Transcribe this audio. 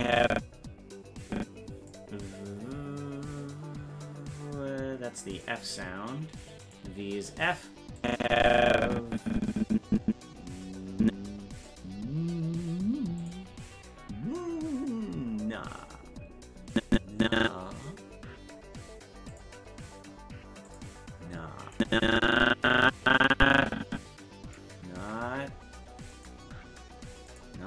have... That's the F sound. V is F.